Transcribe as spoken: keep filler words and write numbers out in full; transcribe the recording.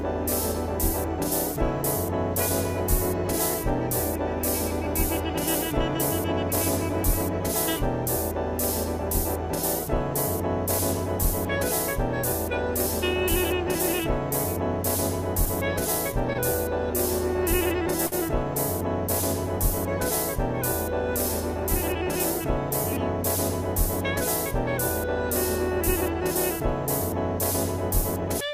(no speech)